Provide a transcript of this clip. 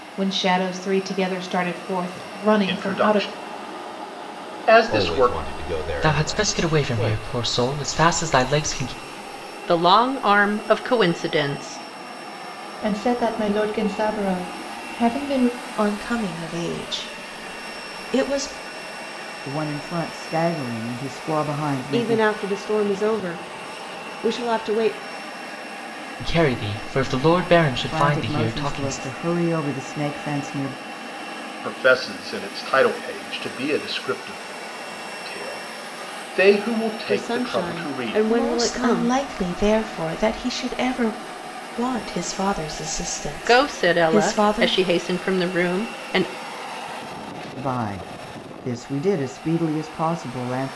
when Shadows 3 together started forth, running from out of... As this work wanted to go there. Thou hadst best get away from here, poor soul, as fast as thy legs can... The long arm of coincidence. And said that my Lord Gensaburo, having been on coming of age, it was... The one in front staggering and his squaw behind. Even after the storm is over, we shall have to wait... And carry thee, for if the Lord Baron should find thee here talking... to hurry over the snake fence near... Professes in its title page to be a descriptive tale. They who will take the trouble to read. And when will it come? Unlikely, therefore, that he should ever want his father's assistance. Go, said Ella, as she hastened from the room, and... Bye. This we did as speedily as possible, and...